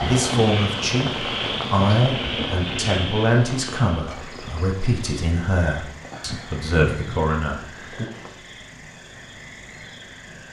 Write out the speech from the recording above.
This form of chi, eye and temple and his colour are repeated in her, observed the coroner.